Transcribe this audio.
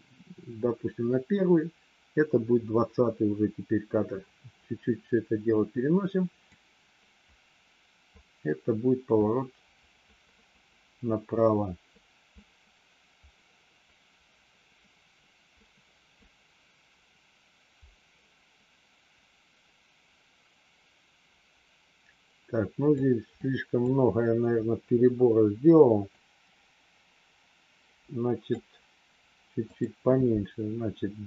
допустим, на первый. Это будет 20-й уже теперь кадр. Чуть-чуть все это дело переносим. Это будет поворот направо. Так, ну здесь слишком много я, наверное, перебора сделал. Значит, чуть-чуть поменьше. Значит,